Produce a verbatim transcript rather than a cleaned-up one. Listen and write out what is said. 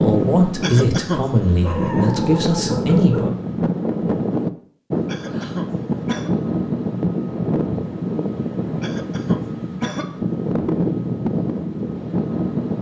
Or what is it commonly that gives us any